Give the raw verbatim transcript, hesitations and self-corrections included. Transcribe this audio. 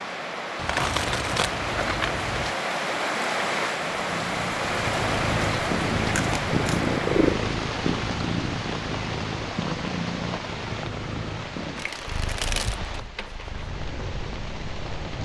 (no speech)